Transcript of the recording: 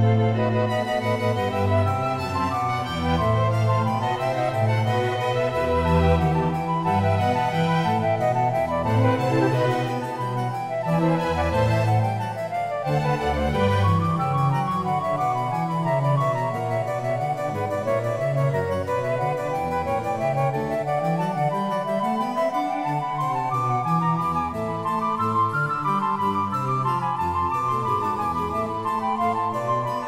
(no speech)